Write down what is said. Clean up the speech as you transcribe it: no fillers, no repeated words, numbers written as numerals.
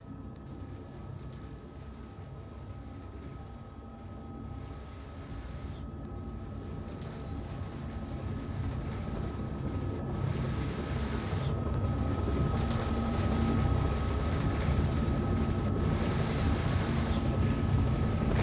(no speech)